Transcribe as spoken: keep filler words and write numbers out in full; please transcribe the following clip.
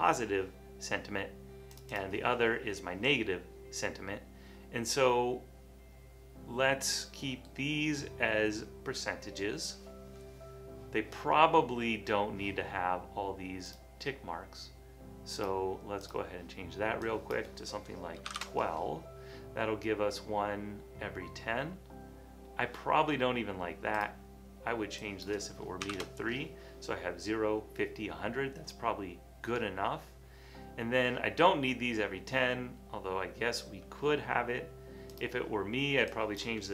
positive sentiment and the other is my negative sentiment. And so let's keep these as percentages. They probably don't need to have all these tick marks. So let's go ahead and change that real quick to something like twelve. That'll give us one every ten. I probably don't even like that. I would change this if it were me to three. So I have zero, fifty, one hundred. That's probably good enough. And then I don't need these every ten, although I guess we could have it. If it were me, I'd probably change